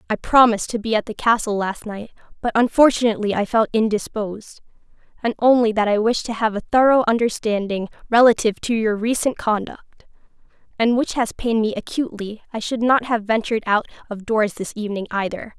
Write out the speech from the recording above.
I promised to be at the castle last night, but unfortunately I felt indisposed, and only that I wish to have a thorough understanding relative to your recent conduct, and which has pained me acutely. I should not have ventured out of doors this evening either,